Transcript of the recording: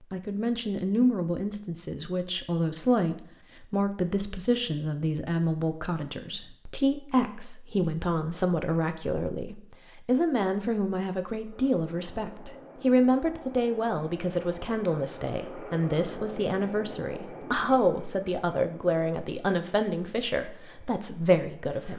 I could mention innumerable instances which, although slight, mark the dispositions of these amiable cottagers. T.X., he went on somewhat oracularly, is a man for whom I have a great deal of respect. He remembered the day well because it was Candlemas Day, and this was the anniversary. "Oh," said the other, glaring at the unoffending Fisher, "that's very good of him.